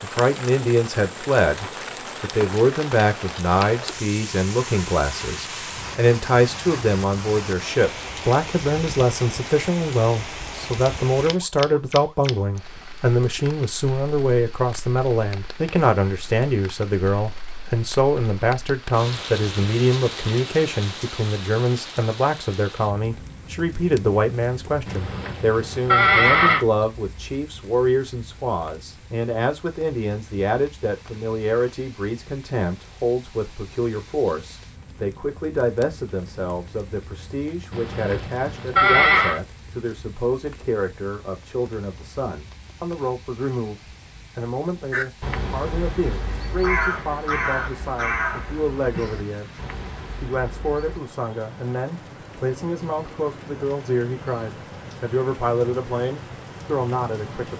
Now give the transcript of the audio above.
The frightened Indians had fled, but they lured them back with knives, beads, and looking glasses, and enticed 2 of them on board their ship. Black had learned his lesson sufficiently well so that the motor was started without bungling, and the machine was soon under way across the meadowland. "They cannot understand you," said the girl, and so in the bastard tongue that is the medium of communication between the Germans and the blacks of their colony, she repeated the white man's question. They were soon hand in glove with chiefs, warriors, and squaws, and as with Indians the adage that familiarity breeds contempt holds with peculiar force, they quickly divested themselves of the prestige which had attached at the outset to their supposed character of children of the sun. The rope was removed, and a moment later Father Abel raised his body above the side and threw a leg over the edge. He glanced forward at Usanga, and then, placing his mouth close to the girl's ear, he cried, "Have you ever piloted a plane?" The girl nodded a quick